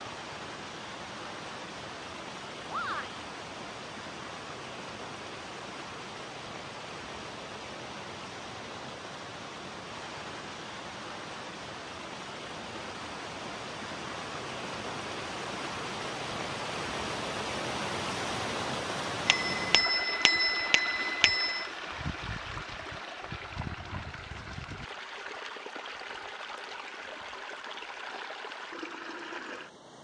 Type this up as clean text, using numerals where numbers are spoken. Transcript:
(no speech)